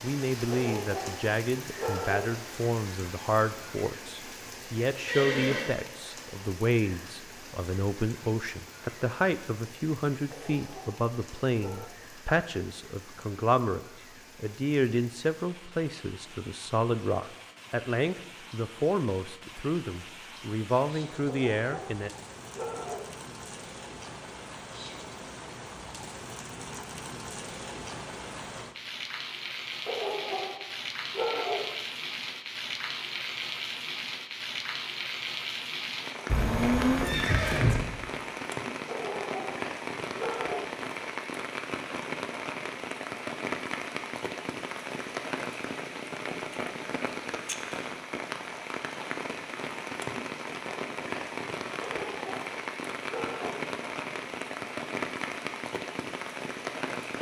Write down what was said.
We may believe that the jagged and battered forms of the hard quartz yet show the effects of the waves of an open ocean. At the height of a few hundred feet above the plain, patches of conglomerate adhered in several places to the solid rock. At length, the foremost threw them, revolving through the air in an